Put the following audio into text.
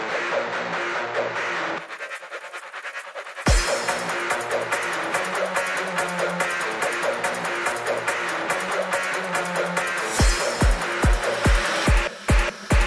(no speech)